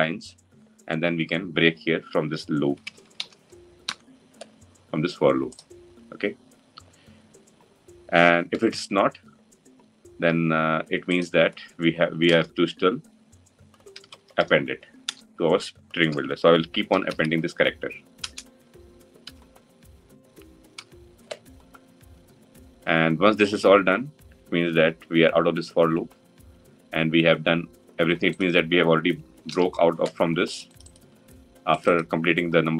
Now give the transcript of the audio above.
lines, and then we can break here from this loop, from this for loop. Okay, and if it's not, then it means that we have to still append it to our string builder. So I will keep on appending this character, and once this is all done, it means that we are out of this for loop and we have done everything. It means that we have already broke out from this after completing the number